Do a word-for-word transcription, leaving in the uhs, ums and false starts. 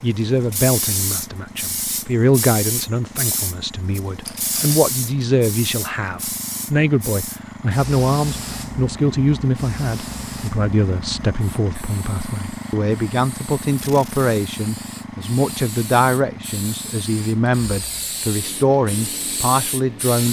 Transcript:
You deserve a belting, Master Matcham, for your ill guidance and unthankfulness to mewood. And what you deserve you shall have. Nay, good boy, I have no arms, nor skill to use them if I had, replied the other, stepping forth upon the pathway. He began to put into operation as much of the directions as he remembered for restoring partially drowned